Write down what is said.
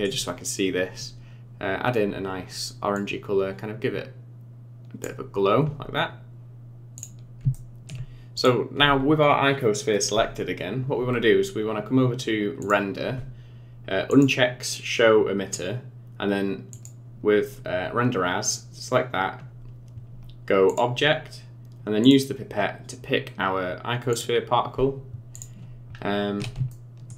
just so I can see this. Add in a nice orangey colour, kind of give it a bit of a glow like that. So now with our icosphere selected again, what we want to do is we want to come over to render, uncheck show emitter, and then with render as, select that, go object, and then use the pipette to pick our icosphere particle.